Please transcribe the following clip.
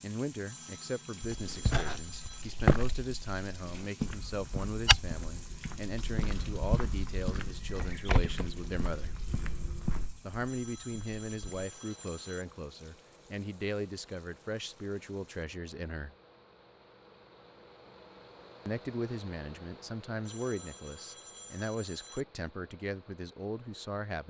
In winter, except for business excursions, he spent most of his time at home making himself one with his family and entering into all the details of his children's relations with their mother. The harmony between him and his wife grew closer and closer, and he daily discovered fresh spiritual treasures in her. Connected with his management sometimes worried Nicholas, and that was his quick temper together with his old hussar habit